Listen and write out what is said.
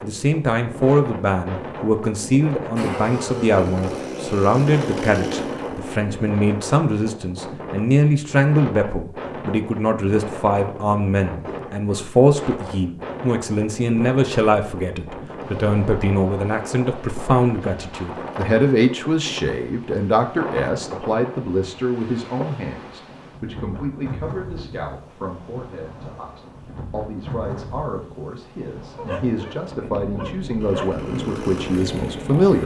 At the same time, 4 of the band, who were concealed on the banks of the Avon, surrounded the carriage. The Frenchman made some resistance and nearly strangled Beppo, but he could not resist 5 armed men and was forced to yield. "No, Excellency, and never shall I forget it," returned Peppino with an accent of profound gratitude. The head of H was shaved, and Dr. S applied the blister with his own hands, which completely covered the scalp from forehead to oxygen. All these rights are, of course, his, and he is justified in choosing those weapons with which he is most familiar.